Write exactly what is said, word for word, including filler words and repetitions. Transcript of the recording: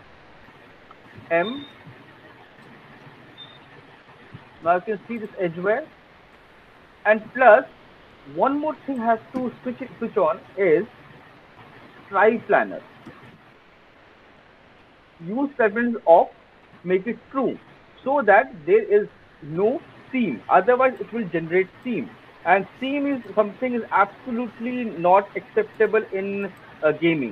M. Now you can see this edgeware, and plus one more thing has to switch it switch on is triplanar. Use preference off, make it true, so that there is no seam, otherwise it will generate seam, and seam is something is absolutely not acceptable in uh, gaming.